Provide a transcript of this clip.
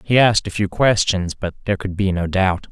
He asked a few questions, but there could be no doubt.